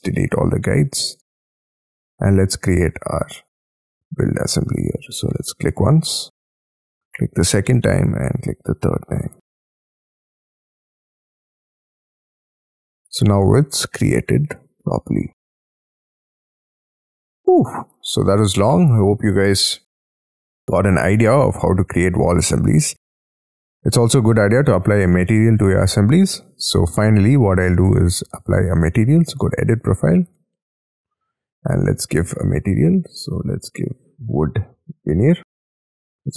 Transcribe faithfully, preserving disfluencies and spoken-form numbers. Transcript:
delete all the guides and let's create our build assembly here. So let's click once, click the second time and click the third time. So now it's created properly. Whew. So that was long. I hope you guys got an idea of how to create wall assemblies. It's also a good idea to apply a material to your assemblies. So finally what I'll do is apply a material. So go to edit profile and let's give a material. So let's give wood veneer.